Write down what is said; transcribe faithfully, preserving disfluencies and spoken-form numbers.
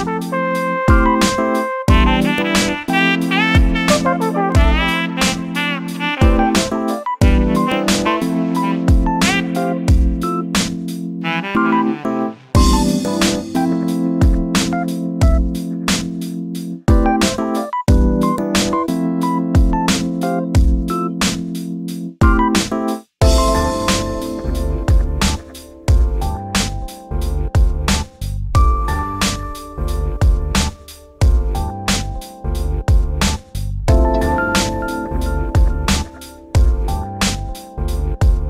(no speech)